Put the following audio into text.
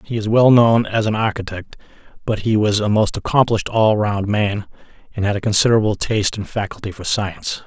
He is well known as an architect, but he was a most accomplished all-round man and had a considerable taste and faculty for science.